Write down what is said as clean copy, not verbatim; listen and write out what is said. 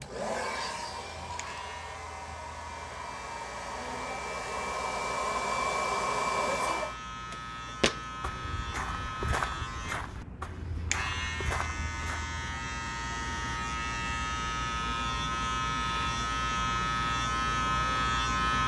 (no speech)